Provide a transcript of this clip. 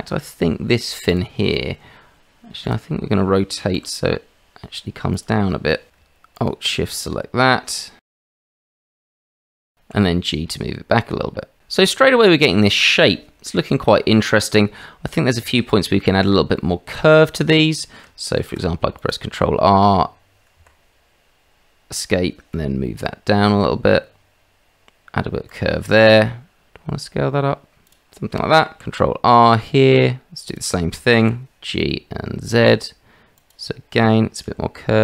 So I think this fin here, actually I think we're going to rotate so it actually comes down a bit. Alt Shift select that, and then G to move it back a little bit. So straight away we're getting this shape. It's looking quite interesting. I think there's a few points we can add a little bit more curve to these. So for example, I could press Ctrl R, escape, and then move that down a little bit. Add a bit of curve there. Do I want to scale that up? Something like that. Ctrl R here. Let's do the same thing. G and Z. So again, it's a bit more curve.